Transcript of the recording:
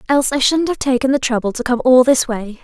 else I shouldn't have taken the trouble to come all this way.